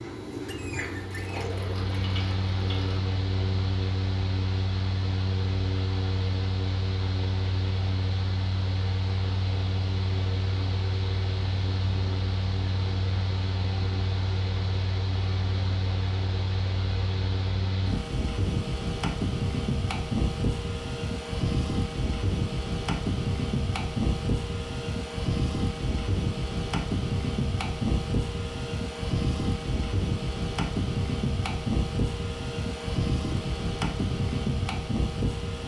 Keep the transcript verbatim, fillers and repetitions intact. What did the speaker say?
(no speech)